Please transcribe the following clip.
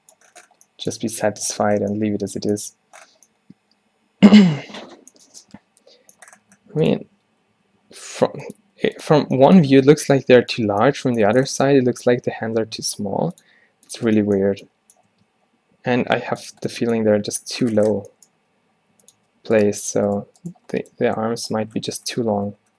just be satisfied and leave it as it is. I mean, from one view it looks like they're too large, from the other side it looks like the hands are too small. It's really weird. And I have the feeling they're just too low placed, so the arms might be just too long